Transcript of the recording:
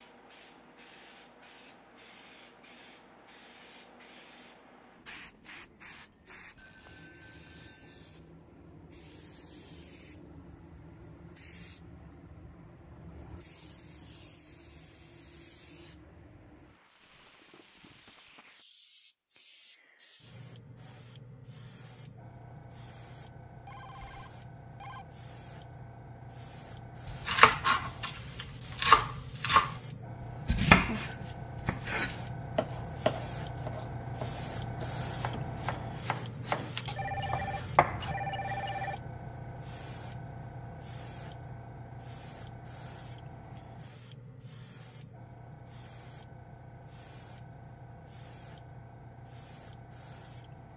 (no speech)